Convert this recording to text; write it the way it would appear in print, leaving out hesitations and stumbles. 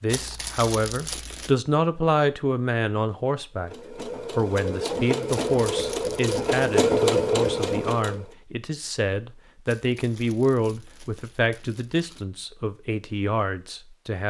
This, however, does not apply to a man on horseback, for when the speed of the horse is added to the force of the arm, it is said that they can be whirled with effect to the distance of 80 yards. To have